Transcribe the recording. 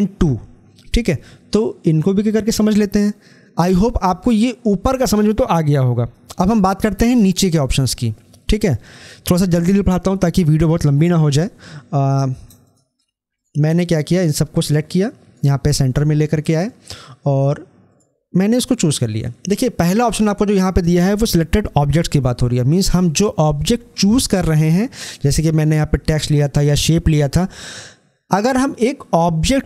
2, ठीक है। तो इनको भी करके समझ लेते हैं। आई होप आपको ये ऊपर का समझ में तो आ गया होगा। अब हम बात करते हैं नीचे के ऑप्शंस की, ठीक है। थोड़ा सा जल्दी पढ़ाता हूँ ताकि वीडियो बहुत लंबी ना हो जाए। मैंने क्या किया, इन सबको सिलेक्ट किया, यहाँ पे सेंटर में लेकर के आए और मैंने इसको चूज़ कर लिया। देखिए पहला ऑप्शन आपको जो यहाँ पे दिया है वो सिलेक्टेड ऑब्जेक्ट्स की बात हो रही है। मीन्स हम जो ऑब्जेक्ट चूज़ कर रहे हैं, जैसे कि मैंने यहाँ पे टेक्स्ट लिया था या शेप लिया था, अगर हम एक ऑब्जेक्ट